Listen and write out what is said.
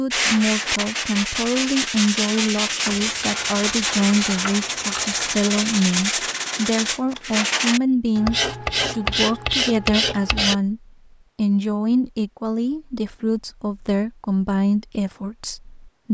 Morphle can thoroughly enjoy luxuries that are beyond the reach of his fellow men. Therefore, all human beings should work together as one, enjoying equally the fruits of their combined efforts.